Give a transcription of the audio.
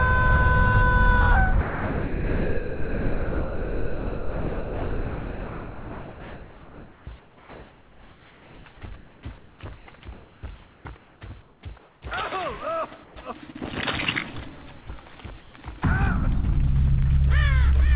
(no speech)